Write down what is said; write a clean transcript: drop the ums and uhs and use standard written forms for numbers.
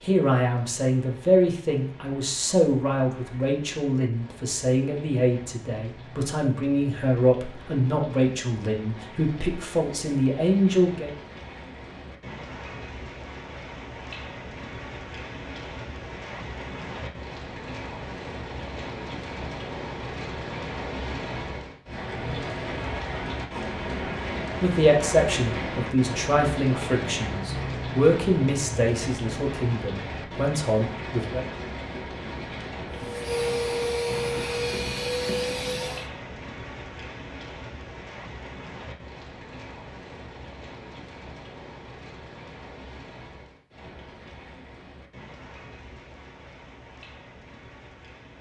Here I am saying the very thing I was so riled with Rachel Lynde for saying at the Aid today, but I'm bringing her up and not Rachel Lynde, who picked faults in the Angel game. With the exception of these trifling frictions, work in Miss Stacy's little kingdom went on with